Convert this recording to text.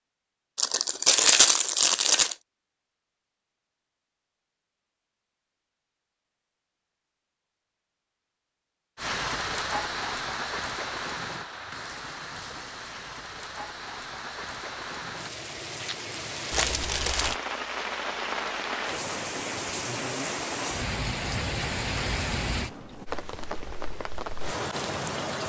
(no speech)